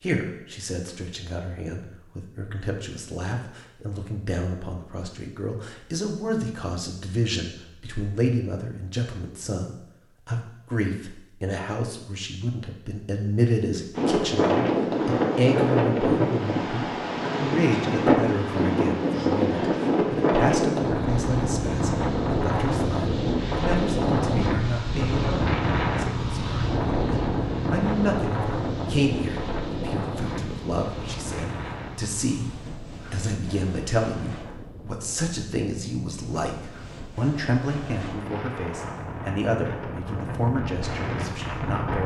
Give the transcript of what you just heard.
"Here," she said, stretching out her hand with her contemptuous laugh and looking down upon the prostrate girl, "is a worthy cause of division between lady mother and gentleman's son, of grief in a house where she wouldn't have been admitted as a kitchen girl, and anger and rage got the better of her again for a moment, but it passed over her face like a spasm and left her flying. It never seemed to me her not being alone. I knew nothing of her. Came here, pure fountain of love," she said, "to see, as I began by telling you, what such a thing as you was like." One trembling hand before her face, and the other making the former gesture as if she could not bear